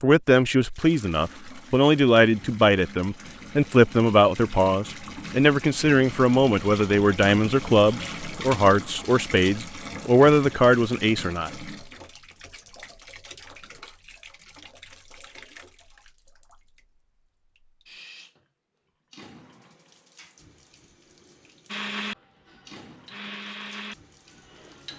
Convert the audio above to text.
for with them she was pleased enough, but only delighted to bite at them and flip them about with her paws, and never considering for a moment whether they were diamonds or clubs, or hearts or spades, or whether the card was an ace or not.